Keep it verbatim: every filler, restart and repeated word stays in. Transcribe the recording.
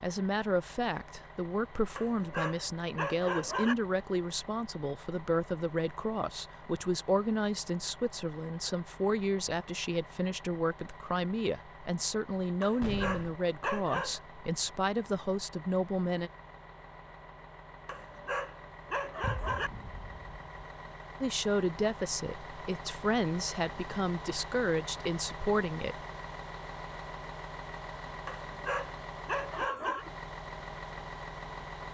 As a matter of fact, the work performed by Miss Nightingale was indirectly responsible for the birth of the Red Cross, which was organized in Switzerland some four years after she had finished her work at the Crimea, and certainly no name in the Red Cross, in spite of the host of noblemen and showed a deficit. Its friends had become discouraged in supporting it.